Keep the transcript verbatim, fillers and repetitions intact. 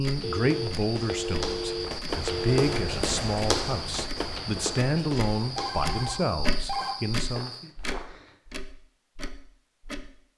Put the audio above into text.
Great boulder stones, as big as a small house, that stand alone by themselves in some